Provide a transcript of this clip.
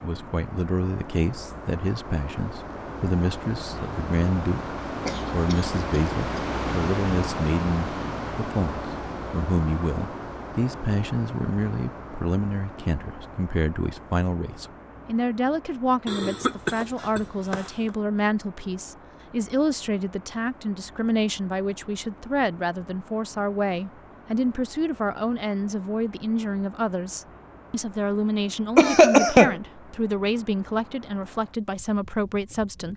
It was quite literally the case that his passions for the mistress of the Grand Duke, or Mrs. Basil, or little Miss Maiden LaPlance, or whom you will, these passions were merely preliminary canters compared to his final race. In their delicate walking amidst the fragile articles on a table or mantelpiece is illustrated the tact and discrimination by which we should thread rather than force our way, and in pursuit of our own ends avoid the injuring of others. Of their illumination only becomes apparent through the rays being collected and reflected by some appropriate substance.